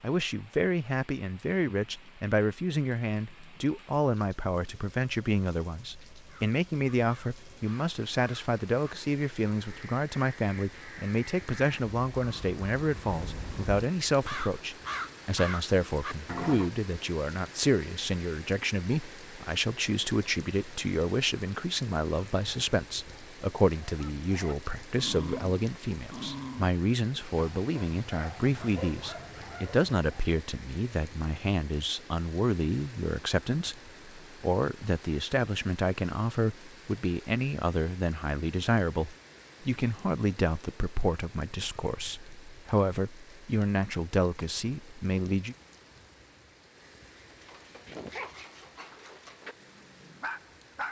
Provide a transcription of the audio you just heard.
I wish you very happy and very rich, and by refusing your hand, do all in my power to prevent your being otherwise. In making me the offer, you must have satisfied the delicacy of your feelings with regard to my family, and may take possession of Longbourn estate whenever it falls, without any self-reproach. As I must therefore conclude that you are not serious in your rejection of me, I shall choose to attribute it to your wish of increasing my love by suspense, according to the usual practice of elegant females. My reasons for believing it are briefly these. It does not appear to me that my hand is unworthy your acceptance, or that the establishment I can offer would be any other than highly desirable. You can hardly doubt the purport of my discourse. However, your natural delicacy may lead you